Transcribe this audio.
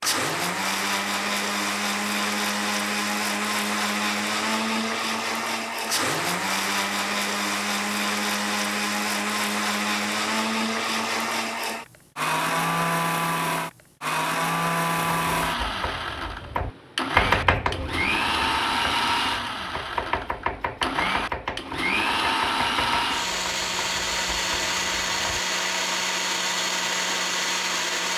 (no speech)